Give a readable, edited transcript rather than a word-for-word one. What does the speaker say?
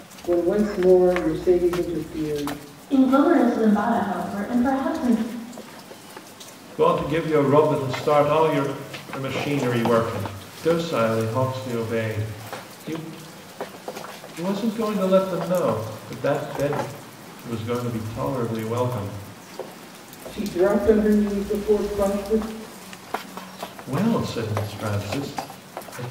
when once more Mercedes interfered. Want to give you a rub that'll start all your machinery working. Docilely, Hawksley obeyed. He wasn't going to let them know that bed was going to be tolerably welcome. She dropped on her knees before Francis. Well, said Miss Francis, I